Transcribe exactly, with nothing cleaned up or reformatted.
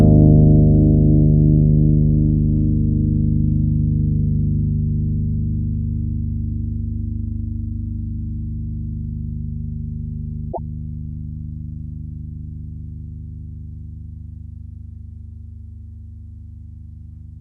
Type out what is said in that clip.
(no speech)